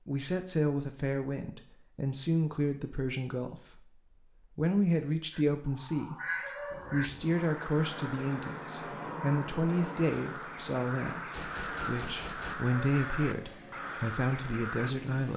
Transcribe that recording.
We set sail with a fair wind, and soon cleared the Persian Gulf. When we had reached the open sea, we steered our course to the Indies, and the 20th day saw land, which, when day appeared, I found to be a desert island.